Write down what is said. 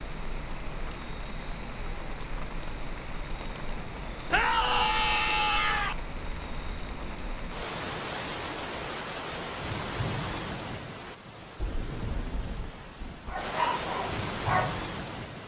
(no speech)